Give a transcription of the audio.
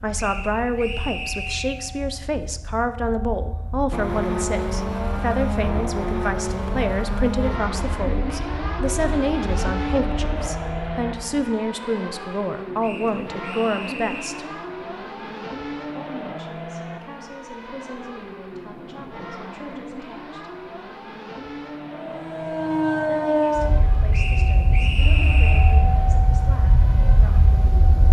I saw briarwood pipes with Shakespeare's face carved on the bowl, all for 1 and 6, feather fans with advice to the players printed across the folds, the 7 ages on handkerchiefs, and souvenir spoons galore, all warranted Gorham's best. Castles and prisons in England have chapels and churches attached.